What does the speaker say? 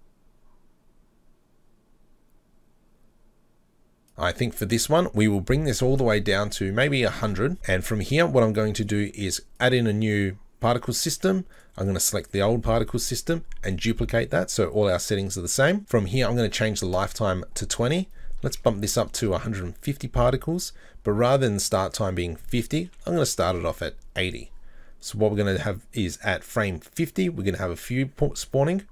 I think for this one, we will bring this all the way down to maybe 100. And from here, what I'm going to do is add in a new particle system. I'm going to select the old particle system and duplicate that, so all our settings are the same. From here, I'm going to change the lifetime to 20. Let's bump this up to 150 particles, but rather than start time being 50, I'm going to start it off at 80. So what we're going to have is at frame 50, we're going to have a few spawning.